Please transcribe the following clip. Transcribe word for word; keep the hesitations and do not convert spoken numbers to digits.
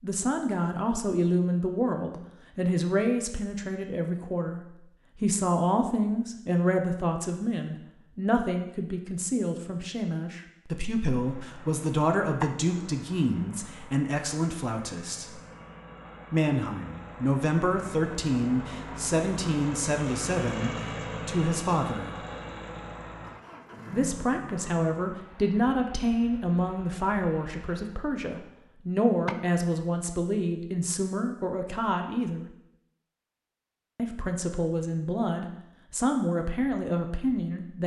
The sun god also illumined the world, and his rays penetrated every quarter. He saw all things and read the thoughts of men. Nothing could be concealed from Shamash. The pupil was the daughter of the Duke de Guines, an excellent flautist. Mannheim, November thirteenth, seventeen seventy-seven, to his father. This practice, however, did not obtain among the fire worshippers of Persia, nor, as was once believed, in Sumer or Akkad either. If principle was in blood, some were apparently of opinion that